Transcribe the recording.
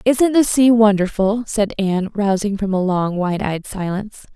"Isn't the sea wonderful?" said Anne, rousing from a long, wide-eyed silence.